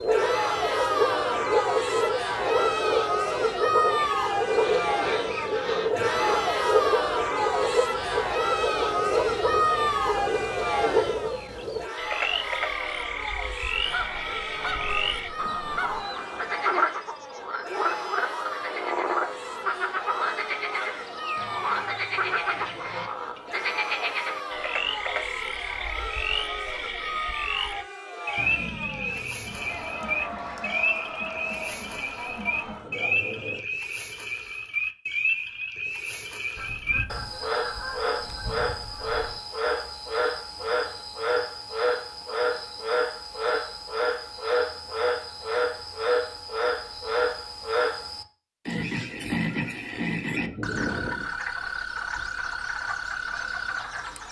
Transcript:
(no speech)